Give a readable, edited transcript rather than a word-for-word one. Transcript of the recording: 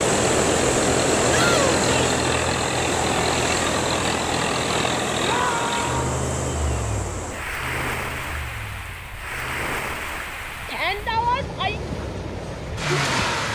10